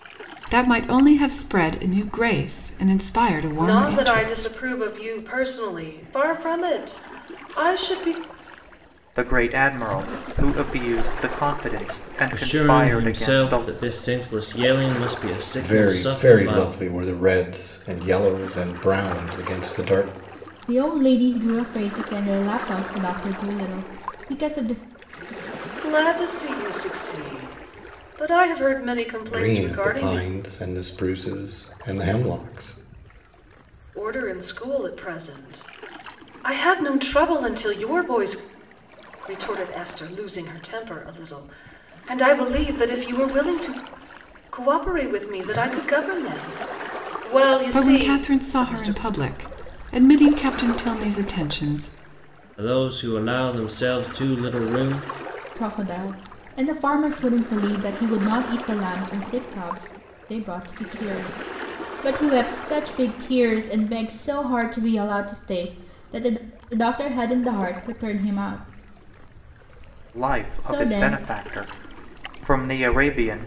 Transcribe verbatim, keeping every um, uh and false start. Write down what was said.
That might only have spread a new grace and inspired a warmer interest. Not that I disapprove of you personally. Far from it. I should be... The great admiral, who abused the confidence and conspired against himself the... that this senseless yelling must be a sickness Very, suffered very by... lovely were the reds and yellows and browns against the dark. The old ladies grew afraid to send their lapdogs to Doctor Dolittle because of the... Glad to see you succeed. But I have heard many complaints Green regarding... Green, the pines and the spruces and the hemlocks. Order in school at present. I had no trouble until your boys... retorted Esther, losing her temper a little. And I believe that if you were willing to cooperate with me, that I could govern them. Well, you but see... But when Catherine saw her in public, admitting Captain Tilney's attentions... Those who allow themselves too little room... Crocodile, and the farmers wouldn't believe that he would not eat the lambs and sit calves they brought to the clearing. But he wept such big tears and begged so hard to be allowed to stay that the, the doctor hadn't the heart to turn him out. Life of so his then, benefactor, from the Arabian